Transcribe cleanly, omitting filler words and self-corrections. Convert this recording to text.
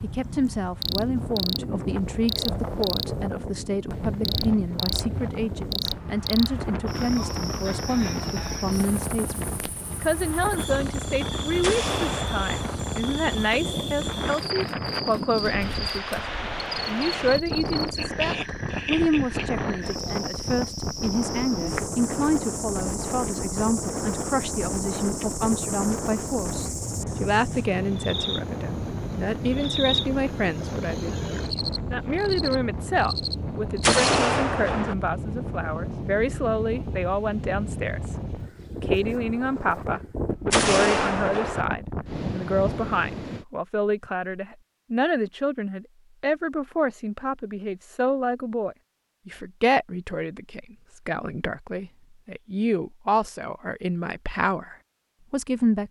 He kept himself well informed of the intrigues of the court and of the state of public opinion by secret agents, and entered into clandestine correspondence with prominent statesmen. Cousin Helen's going to stay 3 weeks this time. Isn't that nice? Asked Elsie, while Clover anxiously questioned. Are you sure that you didn't suspect? William was checkmated and at first, in his anger, inclined to follow his father's example and crush the opposition of Amsterdam by force. She laughed again and said to Rotterdam, "Not even to rescue my friends would I leave the room." Not merely the room itself, with its crystals and curtains and vases of flowers. Very slowly, they all went downstairs. Katie leaning on Papa, with Glory on her other side, and the girls behind, while Philly clattered ahead. None of the children had ever before seen Papa behave so like a boy. "You forget," retorted the king, scowling darkly, "that you also are in my power." Was given back